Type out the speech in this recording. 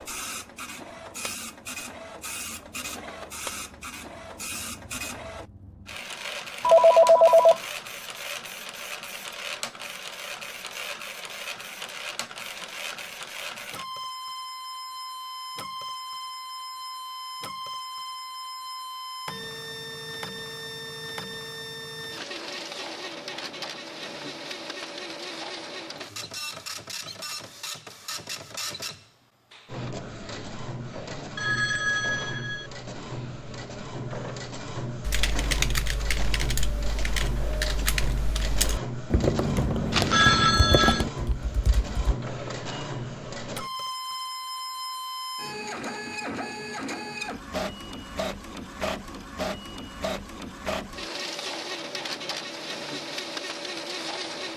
(no speech)